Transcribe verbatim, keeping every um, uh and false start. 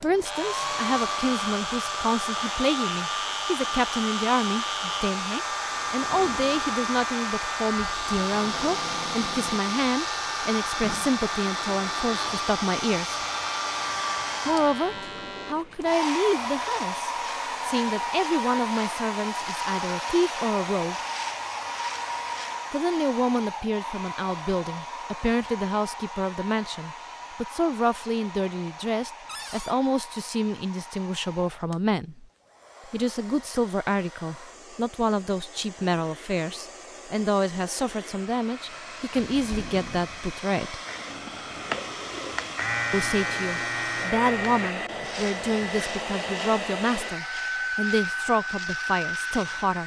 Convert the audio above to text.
For instance, I have a kinsman who's constantly plaguing me. He's a captain in the army, damn him, and all day he does nothing but call me dear uncle and kiss my hand and express sympathy until I'm forced to stop my ears. Moreover, how could I leave the house, seeing that every one of my servants is either a thief or a rogue? Suddenly a woman appeared from an outbuilding, apparently the housekeeper of the mansion, but so roughly and dirtily dressed as almost to seem indistinguishable from a man. It is a good silver article, not one of those cheap metal affairs, and though it has suffered some damage, you can easily get that put right. I will say to you, bad woman, you are doing this because you robbed your master, and they struck up the fire still hotter.